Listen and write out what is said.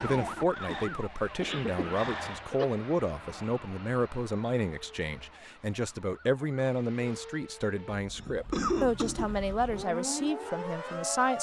Within a fortnight, they put a partition down Robertson's coal and wood office and opened the Mariposa Mining Exchange. And just about every man on the main street started buying scrip. So just how many letters I received from him from the science